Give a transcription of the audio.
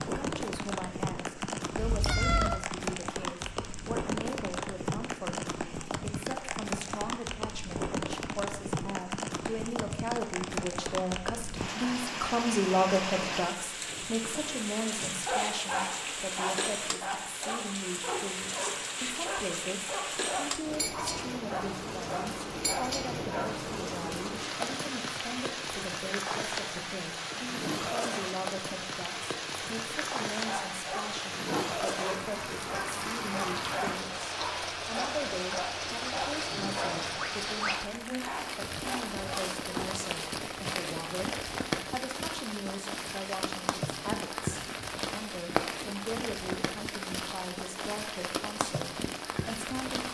Countries whom I asked, though asserting this to be the case, were unable to account for it, except from the strong attachment which horses have to any locality to which they are accustomed. These clumsy loggerhead ducks make such a noise and splashing that the effect is exceedingly curious. In some places, a continuous stream of these plants, followed up the burst of the valley, and even extended to the very crest of the hill. These clumsy loggerhead ducks make such a noise and splashing that the effect is exceedingly curious. Another day, having placed myself between a penguin, a tiny narwhal dinosaur, and the warbler, I was much amused by watching his habits. The hunter invariably accompanied by his black-haired consort, and standing